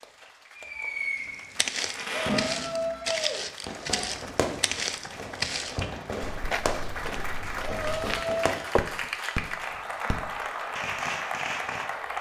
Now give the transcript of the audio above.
(no speech)